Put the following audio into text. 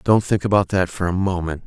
Don't think about that for a moment.